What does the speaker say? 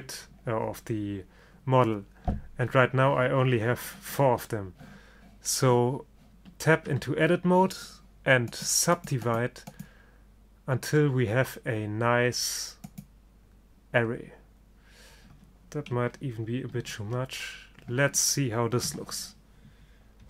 of the model, and right now I only have 4 of them. So tap into edit mode and subdivide until we have a nice array. That might even be a bit too much. Let's see how this looks.